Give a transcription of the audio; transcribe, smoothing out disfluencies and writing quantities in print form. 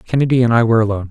Kennedy and I were alone.